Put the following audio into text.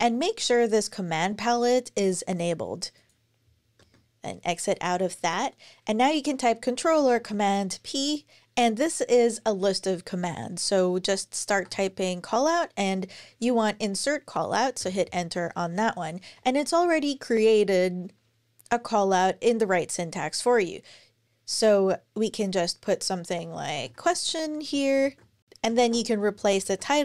and make sure this command palette is enabled. And exit out of that. And now you can type Control or Command P, and this is a list of commands. So just start typing callout, and you want insert callout, so hit enter on that one. And it's already created a callout in the right syntax for you. So we can just put something like question here, and then you can replace the title